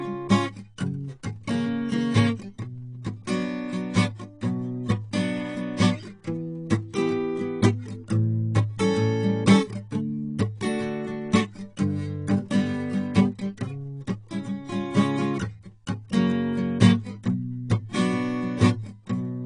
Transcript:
(no speech)